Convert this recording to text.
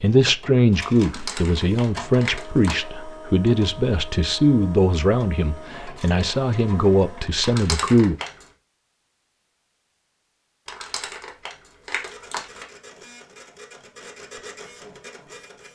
In this strange group, there was a young French priest who did his best to soothe those around him, and I saw him go up to some of the crew.